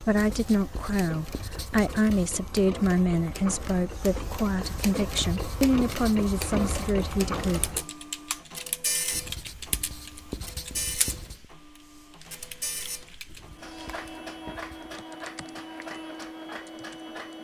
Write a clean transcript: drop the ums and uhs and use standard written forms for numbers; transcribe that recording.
But I did not quail. I only subdued my manner and spoke with quieter conviction, leaning upon me with some severity to good.